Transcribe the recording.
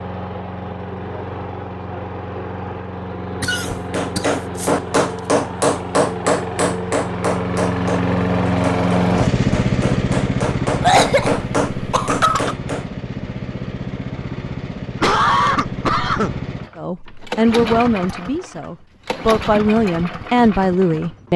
And were well known to be so, both by William and by Louis.